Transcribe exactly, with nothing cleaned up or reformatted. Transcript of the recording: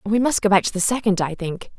We must go back to the second, I think.